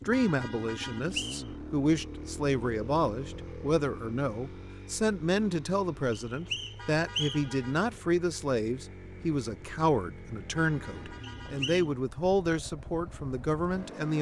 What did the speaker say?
Extreme abolitionists, who wished slavery abolished, whether or no, sent men to tell the president that if he did not free the slaves, he was a coward and a turncoat, and they would withhold their support from the government and the